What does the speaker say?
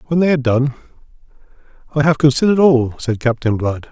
When they had done, "I have considered all," said Captain Blood.